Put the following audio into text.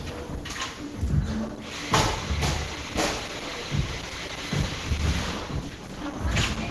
(no speech)